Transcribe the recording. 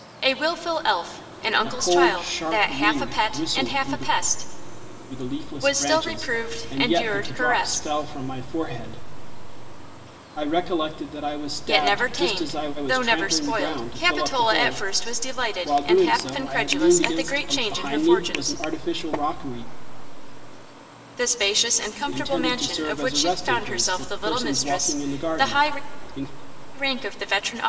A willful elf, an uncle's child, that half a pet and half a pest, was still reproved, endured, caressed. Fell from my forehead. I recollected that I was stabbed, yet never tamed, though never spoiled. Capitola at first was delighted, and half incredulous at the great change in her fortunes. An artificial rockery. The spacious and comfortable mansion of which she found herself the little mistress, the high rank of the veteran